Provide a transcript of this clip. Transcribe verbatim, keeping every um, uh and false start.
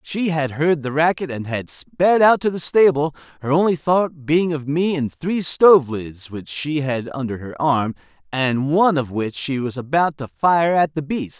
She had heard the racket and had sped out to the stable, her only thought being of me and three stove lids which she had under her arm, and one of which she was about to fire at the beast.